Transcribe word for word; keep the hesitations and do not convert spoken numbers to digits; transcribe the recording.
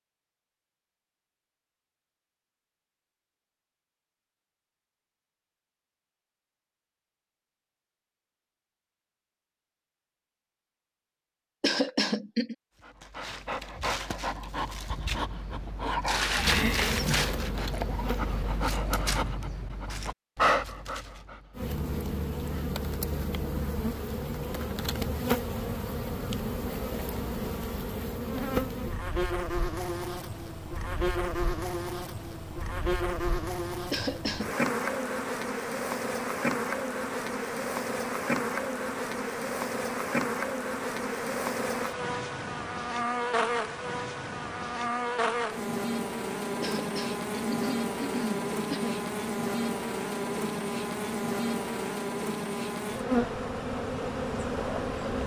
(no speech)